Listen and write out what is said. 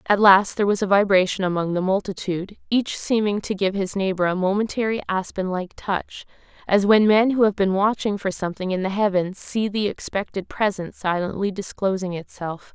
At last there was a vibration among the multitude, each seeming to give his neighbor a momentary aspen-like touch, as when men who have been watching for something in the heavens see the expected presence silently disclosing itself.